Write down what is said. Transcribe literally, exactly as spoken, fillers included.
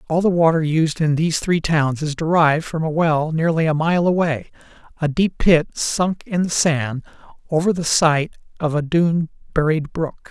All the water used in these three towns is derived from a well nearly a mile away, a deep pit sunk in the sand over the site of a dune-buried brook.